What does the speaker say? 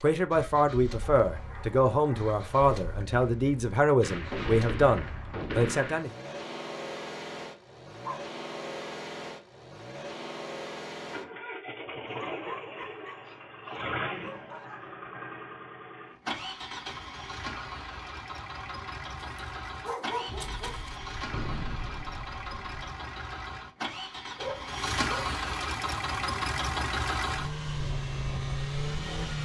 Whither by far do we prefer? To go home to our father and tell the deeds of heroism we have done, and accept anything.